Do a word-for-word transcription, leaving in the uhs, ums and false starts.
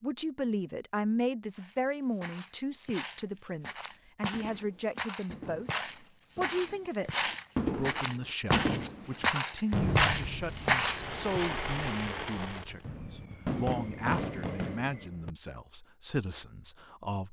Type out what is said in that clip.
Would you believe it? I made this very morning two suits to the prince, and he has rejected them both. What do you think of it? Broken the shell, which continues to shut in so many human chickens, long after they imagine themselves citizens of